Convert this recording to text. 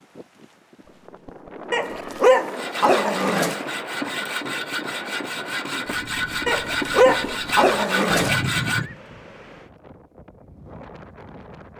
(no speech)